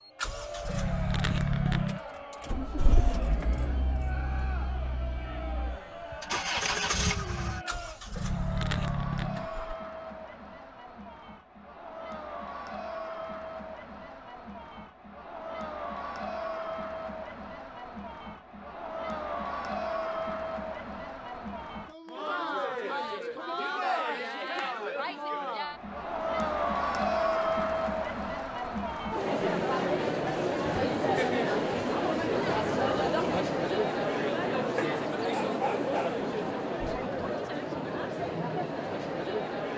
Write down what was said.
(no speech)